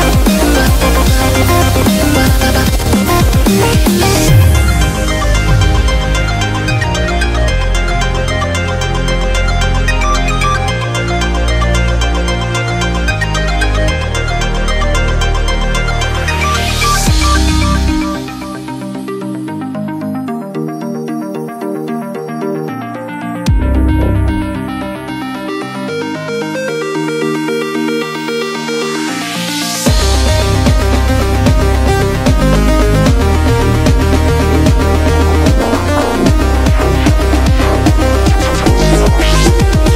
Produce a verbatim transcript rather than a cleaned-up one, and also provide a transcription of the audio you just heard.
(no speech)